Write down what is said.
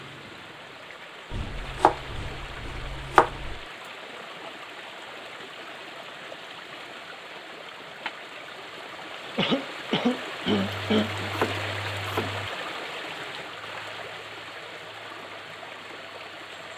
(no speech)